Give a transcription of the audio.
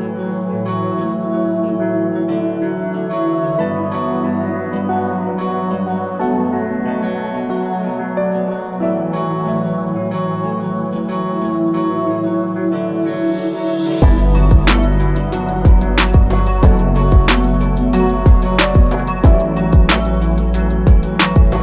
(no speech)